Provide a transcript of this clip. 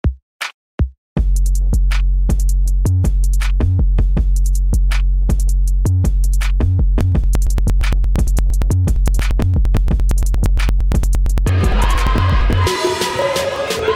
(no speech)